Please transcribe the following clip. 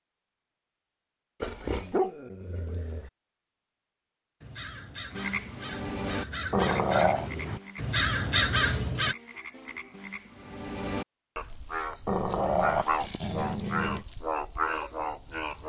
(no speech)